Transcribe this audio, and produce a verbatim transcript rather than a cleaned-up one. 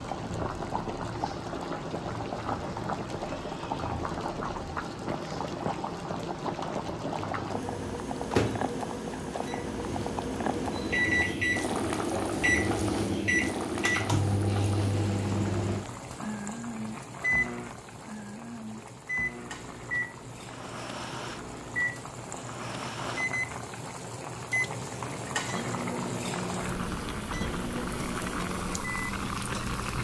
(no speech)